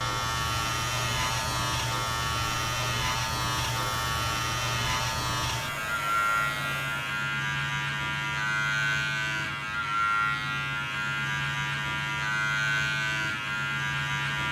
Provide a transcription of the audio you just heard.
(no speech)